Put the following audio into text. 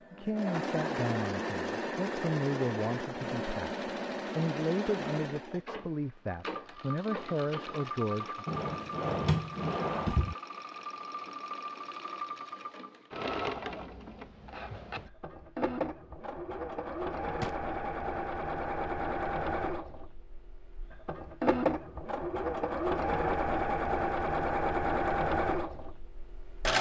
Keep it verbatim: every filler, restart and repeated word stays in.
King sat down on a chair. Schwarzenegger wanted to be tapped, and he labored under the fixed belief that, whenever Harris or George